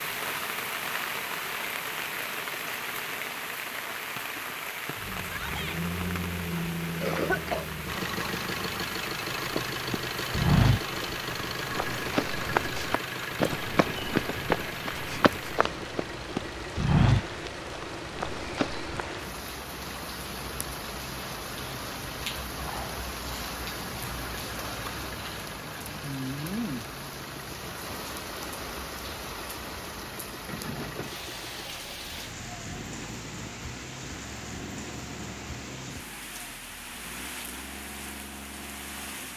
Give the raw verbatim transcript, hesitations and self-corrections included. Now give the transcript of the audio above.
(no speech)